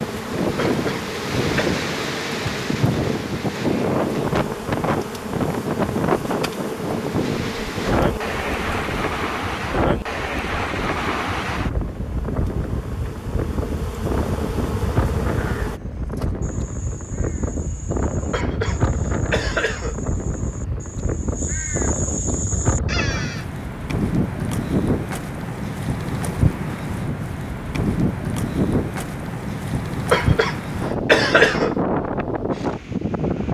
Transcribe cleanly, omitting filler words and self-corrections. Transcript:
(no speech)